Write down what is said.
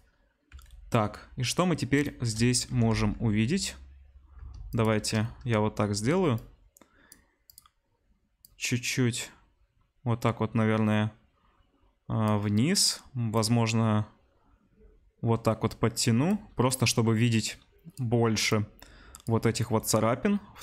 Так, и что мы теперь здесь можем увидеть? Давайте я вот так сделаю. Чуть-чуть вот так вот, наверное, вниз. Возможно, вот так вот подтяну, просто чтобы видеть больше вот этих вот царапин